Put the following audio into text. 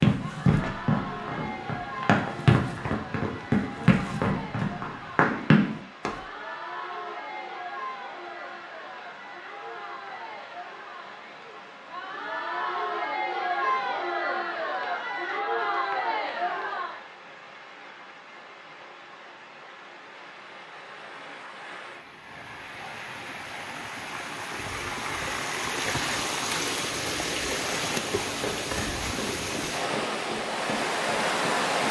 (no speech)